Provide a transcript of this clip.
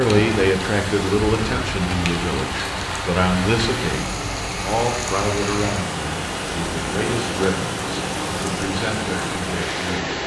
They attracted little attention in the village, but on this occasion, all crowded around them with the greatest reverence to present their congratulations.